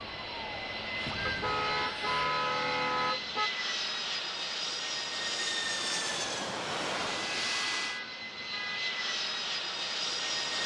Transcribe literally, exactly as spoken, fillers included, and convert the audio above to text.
(no speech)